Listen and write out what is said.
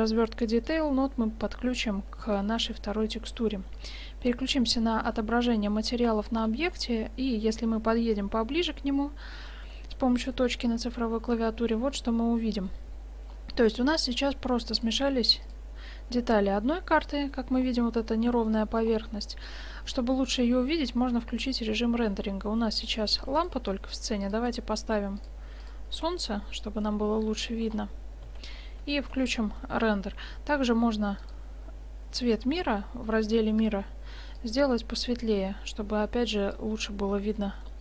Развертка Detail Node мы подключим к нашей второй текстуре. Переключимся на отображение материалов на объекте, и если мы подъедем поближе к нему с помощью точки на цифровой клавиатуре, вот что мы увидим. То есть у нас сейчас просто смешались детали одной карты, как мы видим, вот эта неровная поверхность. Чтобы лучше ее увидеть, можно включить режим рендеринга. У нас сейчас лампа только в сцене. Давайте поставим солнце, чтобы нам было лучше видно. И включим рендер. Также можно цвет мира в разделе мира сделать посветлее, чтобы опять же лучше было видно